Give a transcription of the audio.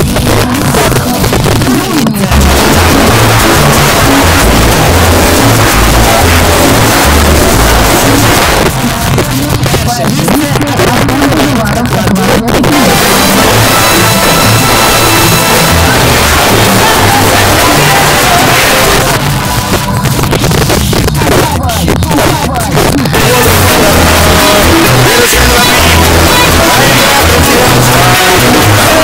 (no speech)